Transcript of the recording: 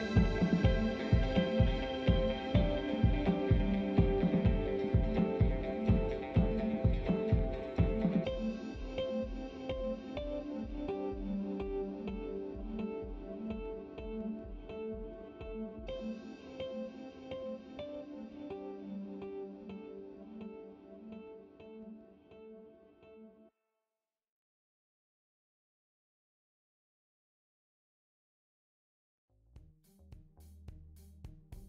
(no speech)